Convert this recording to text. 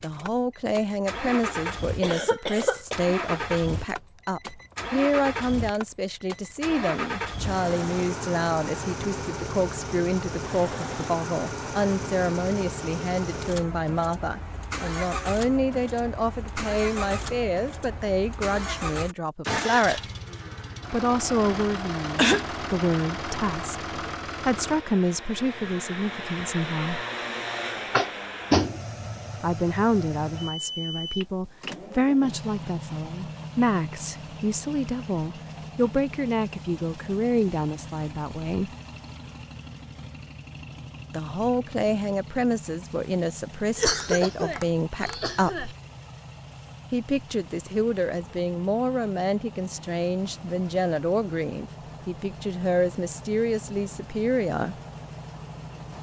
The whole Clayhanger premises were in a suppressed state of being packed up. Here I come down specially to see them, Charlie mused aloud as he twisted the corkscrew into the cork of the bottle, unceremoniously handed to him by Martha. And not only they don't offer to pay my fares, but they grudge me a drop of claret. But also a word now, the word task, had struck him as particularly significant somehow. I've been hounded out of my sphere by people very much like that fellow. Max, you silly devil, you'll break your neck if you go careering down the slide that way. The whole Clayhanger premises were in a suppressed state of being packed up. He pictured this Hilda as being more romantic and strange than Janet Orgreave. He pictured her as mysteriously superior.